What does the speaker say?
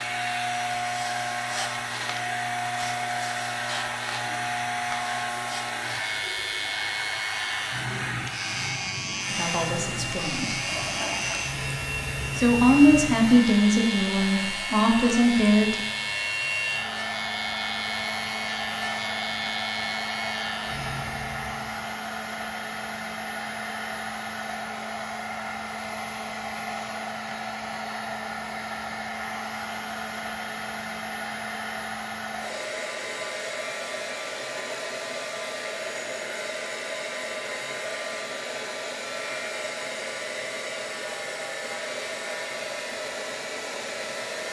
Now all this explained. So on those happy days of yore, oft as I fared,